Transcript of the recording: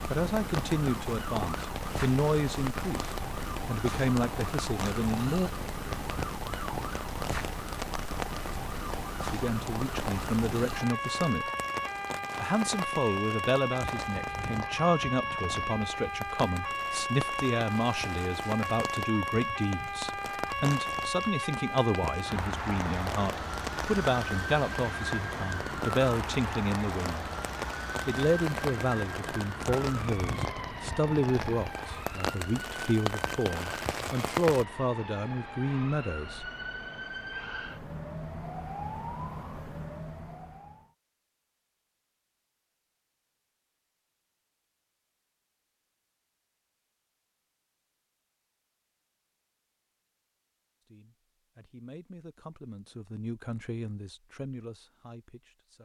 But as I continued to advance, the noise increased and became like the hissing of an enormous... began to reach me from the direction of the summit. A handsome foal with a bell about his neck came charging up to us upon a stretch of common, sniffed the air martially as one about to do great deeds, and, suddenly thinking otherwise in his green young heart, put about and galloped off as he had come, the bell tinkling in the wind. It led into a valley between falling hills, stubbly with rocks, like a reaped field of corn, and floored farther down with green meadows. And he made me the compliments of the new country in this tremulous, high-pitched sound.